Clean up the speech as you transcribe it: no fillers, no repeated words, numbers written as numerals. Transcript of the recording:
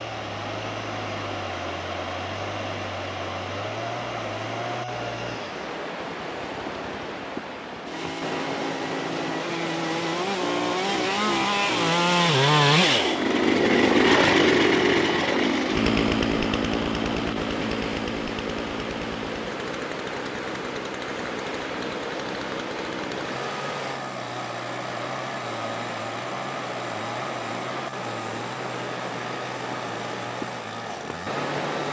(no speech)